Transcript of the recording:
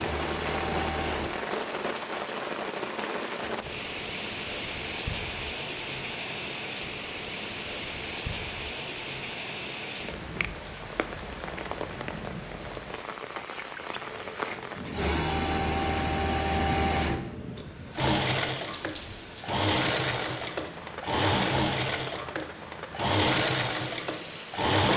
(no speech)